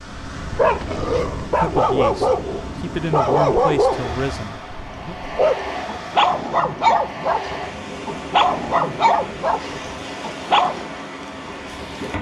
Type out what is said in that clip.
Cook with yeast. Keep it in a warm place till risen.